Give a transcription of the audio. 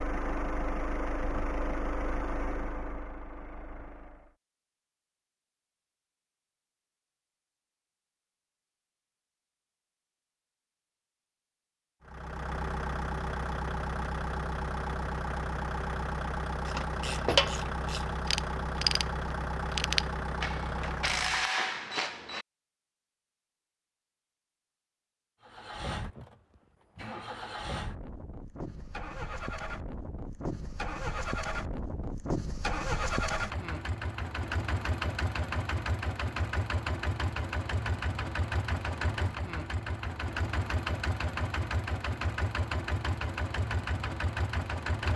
(no speech)